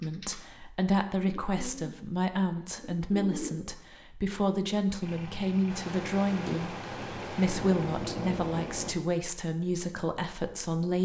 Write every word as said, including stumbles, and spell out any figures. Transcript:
and at the request of my aunt and Millicent, before the gentlemen came into the drawing-room. Miss Wilmot never likes to waste her musical efforts on ladies.